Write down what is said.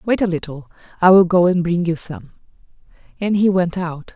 "Wait a little, I will go and bring you some." And he went out.